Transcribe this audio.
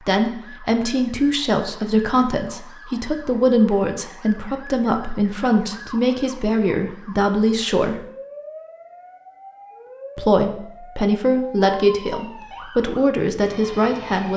Then, emptying 2 shelves of their contents, he took the wooden boards and propped them up in front to make his barrier doubly sure. Ploy, Pennyfer, Ludgate Hill, with orders that his right hand was